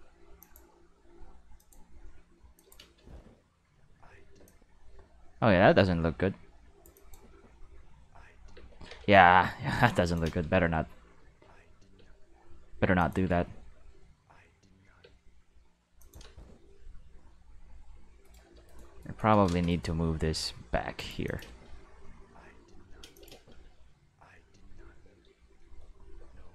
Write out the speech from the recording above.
Okay, that doesn't look good. Yeah, that doesn't look good. Better not do that. I probably need to move this back here.